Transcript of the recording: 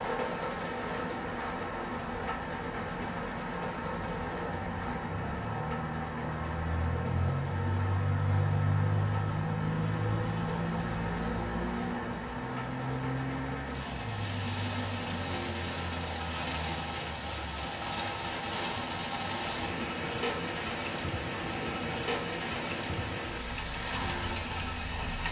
(no speech)